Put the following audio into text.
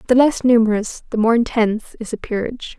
The less numerous, the more intense is a peerage.